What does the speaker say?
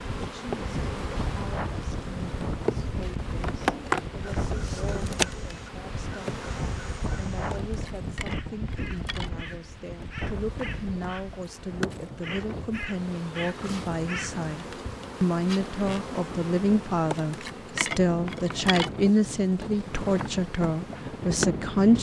Something to eat when I was there. To look at him now was to look at the little companion walking by his side. Reminded her of the living father. Still, the child innocently tortured her with the conscious